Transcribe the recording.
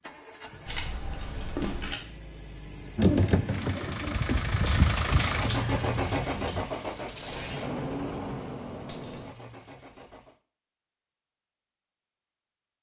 (no speech)